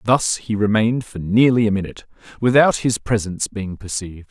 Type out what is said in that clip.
Thus he remained for nearly a minute, without his presence being perceived.